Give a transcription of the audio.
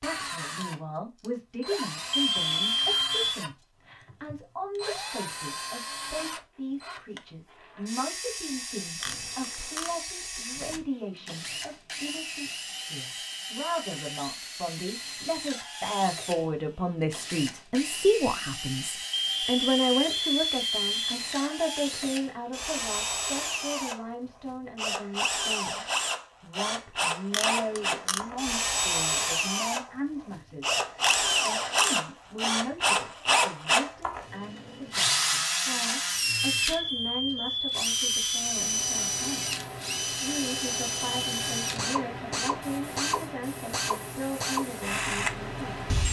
Pattern meanwhile was digging out some bones of chicken, and on the faces of both these creatures might have been seen a pleasant radiation of innocent cheer. Rather, remarked Bondi, let us fare forward upon this street and see what happens. And when I went to look at them, I found that they came out of the rock just where the limestone and the granite stone. Rock narrowed long stories of men and matters, and some were notable for wisdom and sagacity. Well, I suppose men must have altered the soil in some sense. We, who for 5 and 20 years have left them and the ancestors still under their feet.